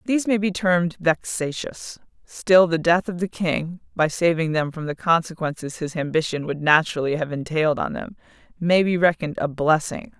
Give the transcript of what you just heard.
These may be termed vexatious. Still, the death of the king, by saving them from the consequences his ambition would naturally have entailed on them, may be reckoned a blessing,